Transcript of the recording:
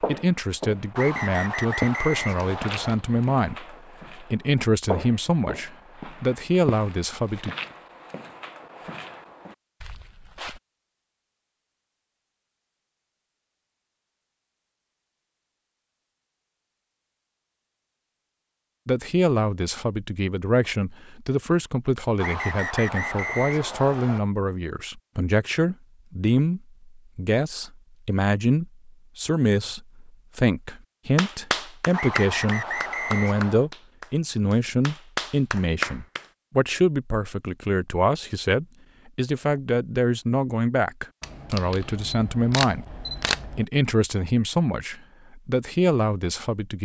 It interested the great man to attend personally to the San Tome mine. It interested him so much that he allowed this hobby to give a direction to the first complete holiday he had taken for quite a startling number of years. Conjecture, deem, guess, imagine, surmise, think, hint, implication, innuendo, insinuation, intimation. What should be perfectly clear to us, he said, is the fact that there is no going back, generally to the San Tome mine. It interested him so much that he allowed this hobby to give